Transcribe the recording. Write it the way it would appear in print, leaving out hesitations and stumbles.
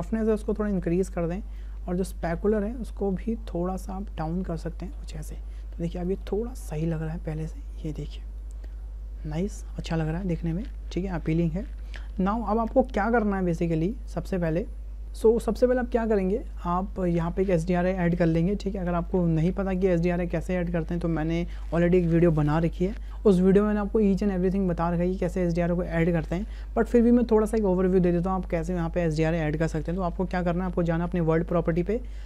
Softness है उसको थोड़ा इंक्रीज़ कर दें, और जो स्पेकुलर है उसको भी थोड़ा सा आप डाउन कर सकते हैं कुछ ऐसे। तो देखिए अब ये थोड़ा सही लग रहा है पहले से, ये देखिए नाइस, अच्छा लग रहा है देखने में, ठीक है, अपीलिंग है। नाउ अब आपको क्या करना है बेसिकली, सबसे पहले आप क्या करेंगे, आप यहाँ पे एक SDRI ऐड कर लेंगे, ठीक है। अगर आपको नहीं पता कि SDRI कैसे ऐड करते हैं तो मैंने ऑलरेडी एक वीडियो बना रखी है, उस वीडियो में मैंने आपको ईच एंड एवरीथिंग बता रखा है कि कैसे SDRI को ऐड करते हैं, बट फिर भी मैं थोड़ा सा एक ओवरव्यू दे देता हूँ आप कैसे यहाँ पे SDRI ऐड कर सकते हैं। तो आपको क्या करना है, आपको जाना अपने वर्ल्ड प्रॉपर्टी पे,